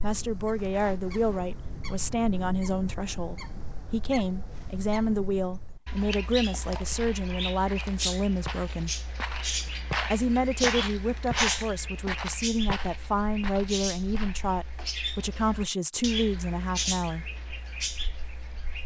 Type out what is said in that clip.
Pastor Bourgaillard, the wheelwright, was standing on his own threshold. He came, examined the wheel, and made a grimace like a surgeon when the latter thinks a limb is broken. As he meditated, he whipped up his horse, which was proceeding at that fine, regular, and even trot which accomplishes 2 leagues in half an hour.